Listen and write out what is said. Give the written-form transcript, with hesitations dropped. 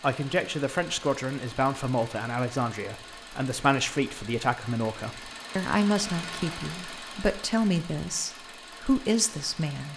I conjecture the French squadron is bound for Malta and Alexandria, and the Spanish fleet for the attack of Minorca. I must not keep you, but tell me this. Who is this man?